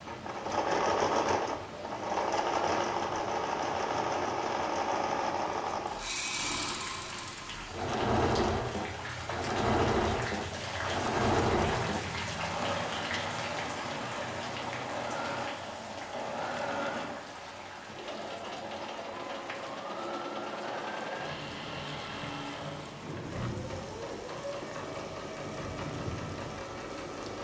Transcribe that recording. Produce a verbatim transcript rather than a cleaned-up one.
(no speech)